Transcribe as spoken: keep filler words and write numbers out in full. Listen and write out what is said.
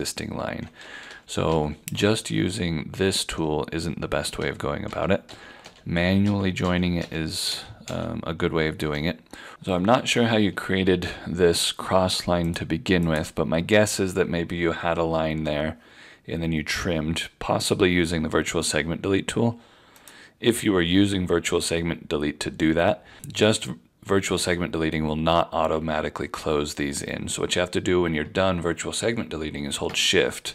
existing line. So just using this tool isn't the best way of going about it. Manually joining it is um, a good way of doing it. So I'm not sure how you created this cross line to begin with, but my guess is that maybe you had a line there and then you trimmed, possibly using the virtual segment delete tool. If you were using virtual segment delete to do that, just virtual segment deleting will not automatically close these in. So what you have to do when you're done virtual segment deleting is hold shift